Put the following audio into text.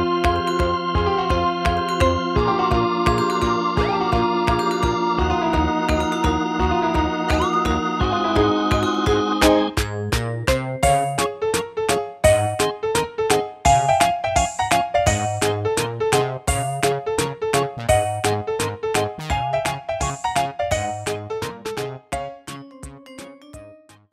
(no speech)